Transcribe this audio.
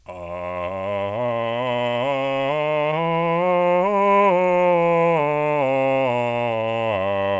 (no speech)